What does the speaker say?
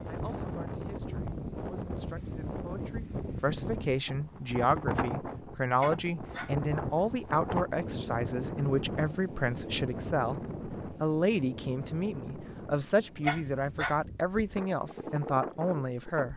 I also learned history and was instructed in poetry, versification, geography, chronology, and in all the outdoor exercises in which every prince should excel. A lady came to meet me, of such beauty that I forgot everything else and thought only of her.